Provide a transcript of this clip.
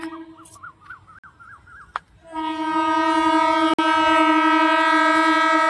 (no speech)